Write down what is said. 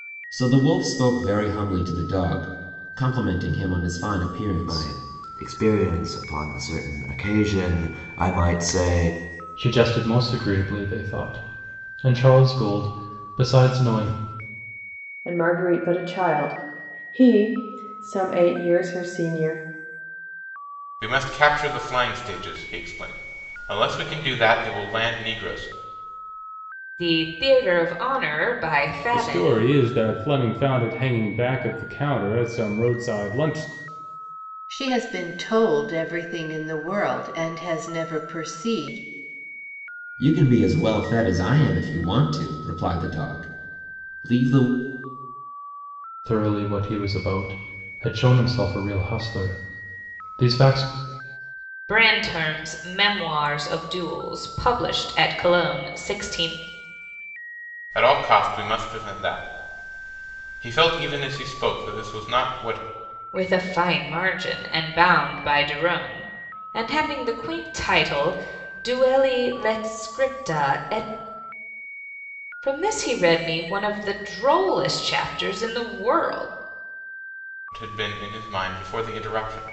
So the wolf spoke very humbly to the dog, complimenting him on his fine appearance. My experience upon a certain occasion, I might say, she jested most agreeably, they thought. And Charles Gould, besides knowing, and Marguerite but a child, he, some 8 years her senior. We must capture the flying stages, he explained. Unless we can do that, they will land Negroes. The Theater of Honor by Fanon. The story is that Fleming found it hanging back of the counter at some roadside lunch. She has been told everything in the world and has never perceived. You can be as well fed as I am if you want to, replied the dog. Leave the... Thoroughly what he was about, had shown himself a real hustler. These facts... Brantôme's Memoirs of Duels, published at Cologne, 16... At all costs, we must prevent that. He felt even as he spoke that this was not what... With a fine margin, and bound by Derome, and having the quaint title, Duelli let scripta et... From this he read me one of the drollest chapters in the world. Had been in his mind before the interruption.